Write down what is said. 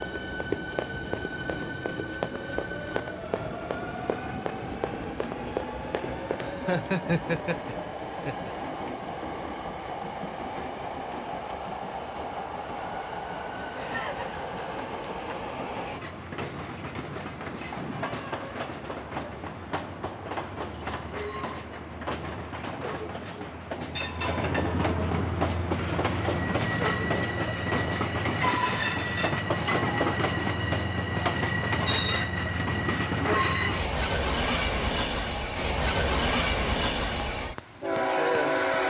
(no speech)